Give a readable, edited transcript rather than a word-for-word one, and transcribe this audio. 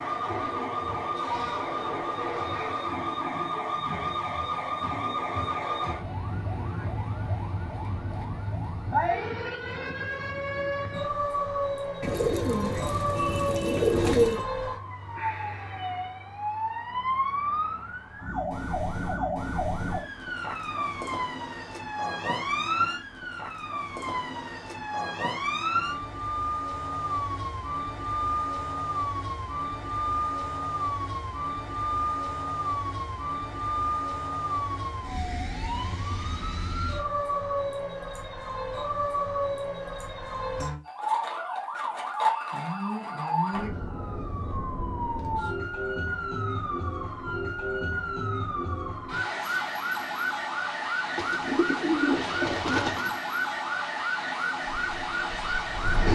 (no speech)